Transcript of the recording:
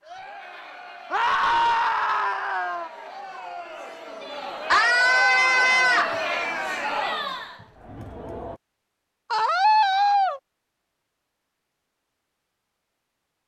(no speech)